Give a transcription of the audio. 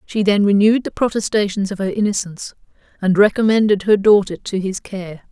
She then renewed the protestations of her innocence, and recommended her daughter to his care.